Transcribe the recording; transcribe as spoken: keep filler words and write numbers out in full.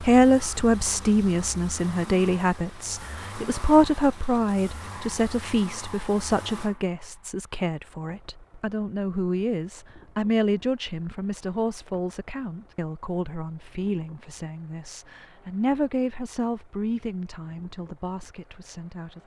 Careless to abstemiousness in her daily habits, it was part of her pride to set a feast before such of her guests as cared for it. "I don't know who he is. I merely judge him from Mister Horsfall's account." Hill called her unfeeling for saying this, and never gave herself breathing time till the basket was sent out of